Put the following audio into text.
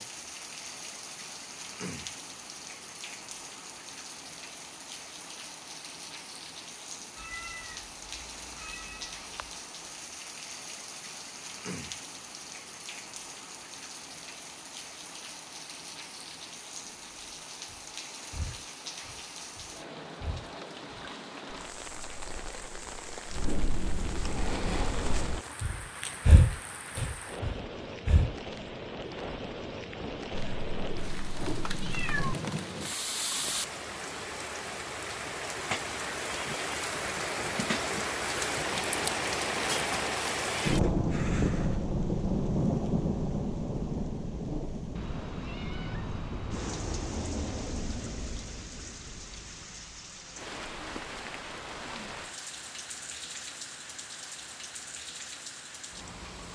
(no speech)